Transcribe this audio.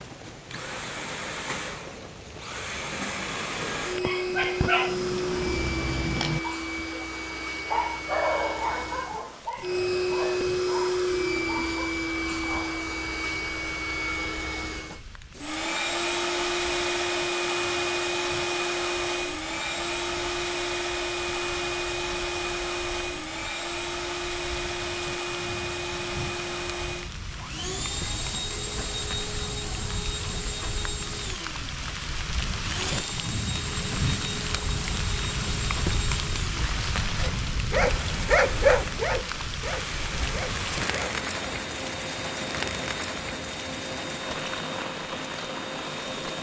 (no speech)